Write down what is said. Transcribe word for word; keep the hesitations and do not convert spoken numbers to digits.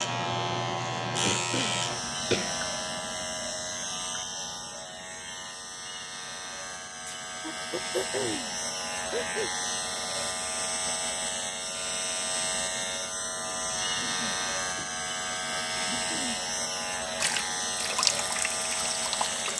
(no speech)